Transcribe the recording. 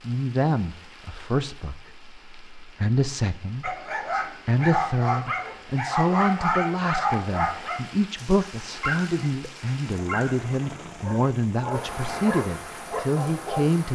in them a first book, and a second, and a third, and so on to the last of them, and each book astounded and delighted him more than that which preceded it, till he came to